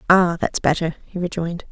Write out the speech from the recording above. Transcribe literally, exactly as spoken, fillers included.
"Ah, that's better," he rejoined.